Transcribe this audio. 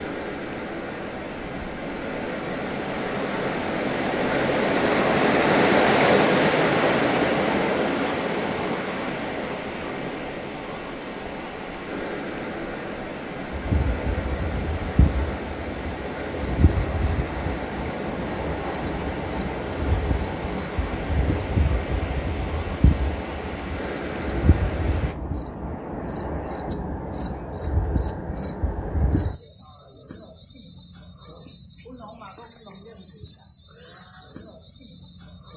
(no speech)